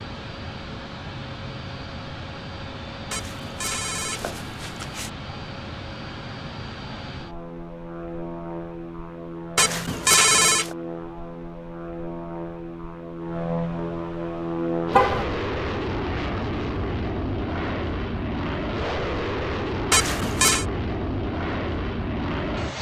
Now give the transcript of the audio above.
(no speech)